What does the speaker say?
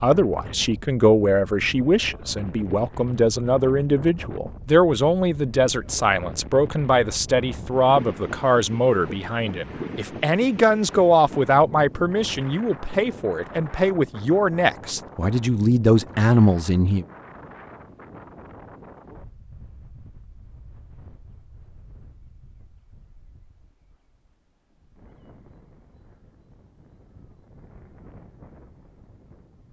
Otherwise, she can go wherever she wishes and be welcomed as another individual. There was only the desert silence, broken by the steady throb of the car's motor behind him. "If any guns go off without my permission, you will pay for it, and pay with your necks." "Why did you lead those animals in here?"